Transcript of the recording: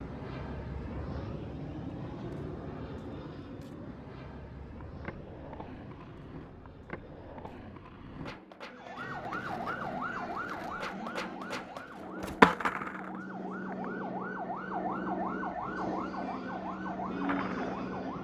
(no speech)